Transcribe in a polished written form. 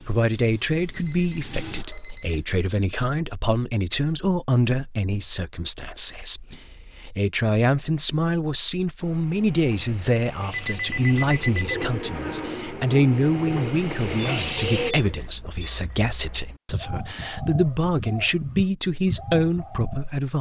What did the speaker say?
provided a trade could be effected, a trade of any kind, upon any terms, or under any circumstances. A triumphant smile was seen for many days thereafter to enlighten his countenance, and a knowing wink of the eye to give evidence of his sagacity, that the bargain should be to his own proper advantage.